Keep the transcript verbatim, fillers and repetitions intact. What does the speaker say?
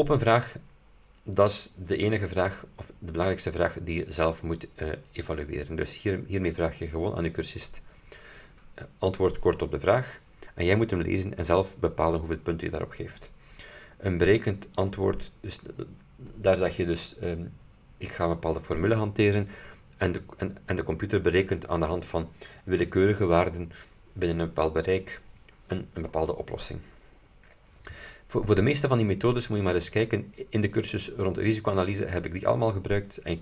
Open vraag, dat is de enige vraag, of de belangrijkste vraag die je zelf moet uh, evalueren. Dus hier, hiermee vraag je gewoon aan je cursist, uh, antwoord kort op de vraag, en jij moet hem lezen en zelf bepalen hoeveel punten je daarop geeft. Een berekend antwoord, dus daar zeg je dus, um, ik ga een bepaalde formule hanteren, en de, en, en de computer berekent aan de hand van willekeurige waarden binnen een bepaald bereik een, een bepaalde oplossing. Voor, voor de meeste van die methodes moet je maar eens kijken. In de cursus rond risicoanalyse heb ik die allemaal gebruikt. En je